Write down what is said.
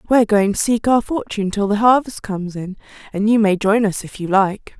We're going to seek our fortune till the harvest comes in, and you may join us if you like."